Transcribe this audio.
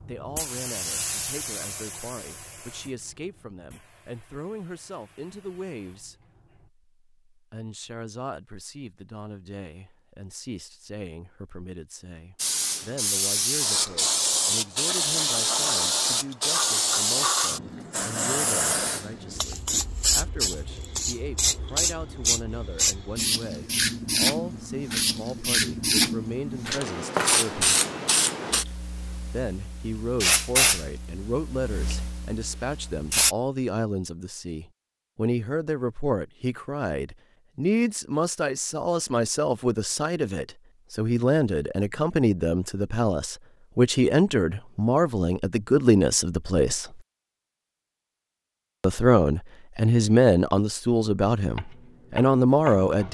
They all ran at her to take her as their quarry, but she escaped from them, and throwing herself into the waves. And Shahrazad perceived the dawn of day, and ceased saying her permitted say. Then the wazirs approached, and exhorted him by signs to do justice amongst them, and rule them righteously. After which, the apes cried out to one another and went away, all save a small party which remained in presence to serve him. Then he rode forthright and wrote letters, and dispatched them to all the islands of the sea. When he heard their report, he cried, "Needs must I solace myself with the sight of it." So he landed and accompanied them to the palace, which he entered, marveling at the goodliness of the place. The throne, and his men on the stools about him. And on the morrow at